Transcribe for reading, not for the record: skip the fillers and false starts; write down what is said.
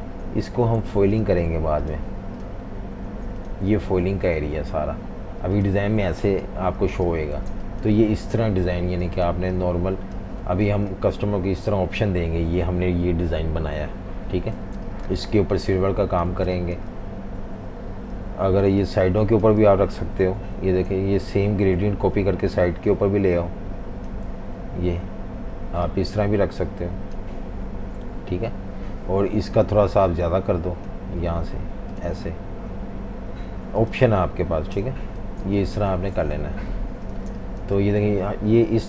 इसको हम फॉइलिंग करेंगे बाद में। ये फॉइलिंग का एरिया सारा अभी डिज़ाइन में ऐसे आपको शो होएगा। तो ये इस तरह डिज़ाइन, यानी कि आपने नॉर्मल, अभी हम कस्टमर को इस तरह ऑप्शन देंगे, ये हमने ये डिज़ाइन बनाया है, ठीक है। इसके ऊपर सिल्वर का काम करेंगे। अगर ये साइडों के ऊपर भी आप रख सकते हो, ये देखें, ये सेम ग्रेडियंट कॉपी करके साइड के ऊपर भी ले आओ, ये आप इस तरह भी रख सकते हो, ठीक है। और इसका थोड़ा सा आप ज़्यादा कर दो, यहाँ से ऐसे ऑप्शन है आपके पास, ठीक है। ये इस तरह आपने कर लेना है। तो ये देखिए, ये इस